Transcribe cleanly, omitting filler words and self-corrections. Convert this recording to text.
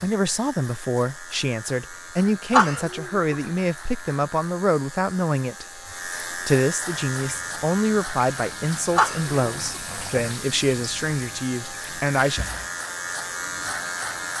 I never saw them before, she answered, and you came in such a hurry that you may have picked them up on the road without knowing it. To this the genius only replied by insults and blows. Then, if she is a stranger to you, and I shall